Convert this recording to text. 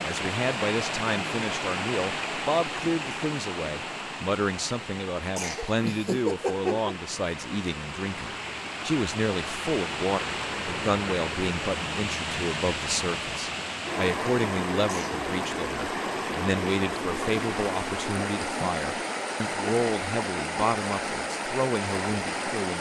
As we had by this time finished our meal, Bob cleared the things away, muttering something about having plenty to do before long besides eating and drinking. She was nearly full of water, the gunwale being but an inch or two above the surface. I accordingly leveled the breech loader, and then waited for a favorable opportunity to fire. It rolled heavily bottom upwards, throwing her wounded crew